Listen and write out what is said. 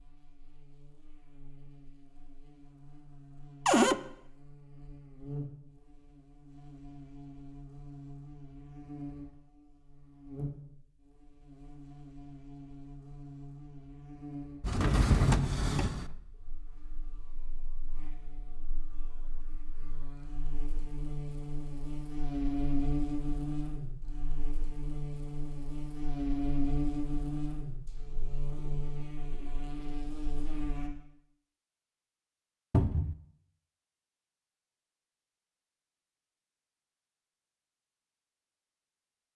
(no speech)